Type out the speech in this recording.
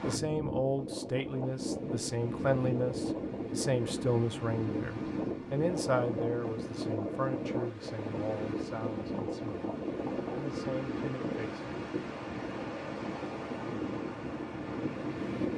The same old stateliness, the same cleanliness, the same stillness reigned there. And inside there was the same furniture, the same walls, sounds, and smell, and the same timid faces.